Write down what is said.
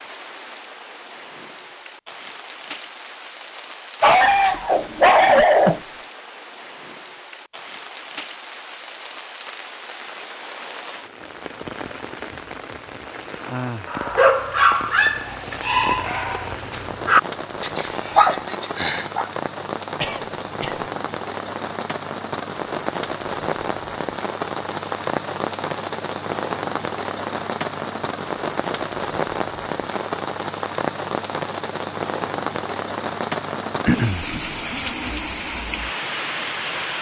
(no speech)